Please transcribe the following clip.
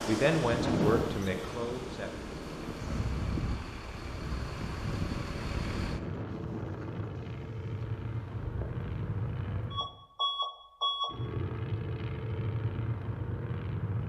We then went to work to make clothes